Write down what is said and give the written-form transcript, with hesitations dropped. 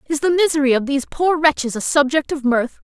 Is the misery of these poor wretches a subject of mirth?